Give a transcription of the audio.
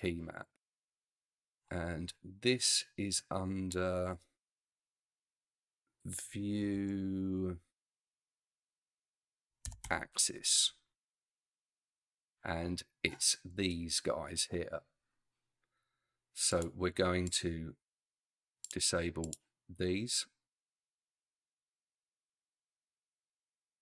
key map. And this is under view axis. And it's these guys here. So we're going to disable these.